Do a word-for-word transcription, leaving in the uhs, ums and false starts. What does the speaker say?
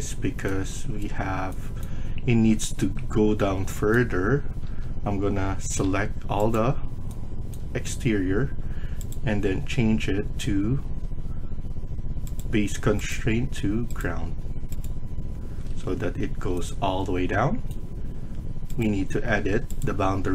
It's because we have, it needs to go down further. I'm gonna select all the exterior and then change it to base constraint to ground so that it goes all the way down. We need to edit the boundary